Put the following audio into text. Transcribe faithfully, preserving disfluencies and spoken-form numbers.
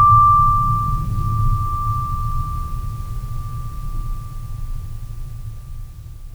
(no speech)